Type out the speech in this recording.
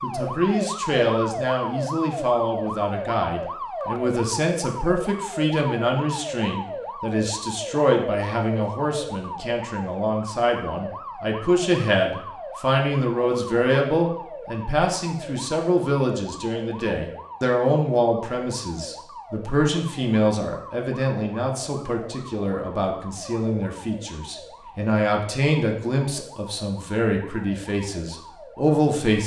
The Tabriz Trail is now easily followed without a guide, and with a sense of perfect freedom and unrestraint that is destroyed by having a horseman cantering alongside one, I push ahead, finding the roads variable and passing through several villages during the day. Their own walled premises. The Persian females are evidently not so particular about concealing their features, and I obtained a glimpse of some very pretty faces, oval faces.